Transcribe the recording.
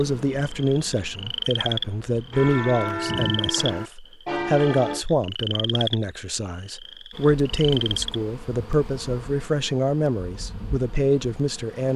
Of the afternoon session, it happened that Binnie Wallace and myself, having got swamped in our Latin exercise, were detained in school for the purpose of refreshing our memories with a page of Mr.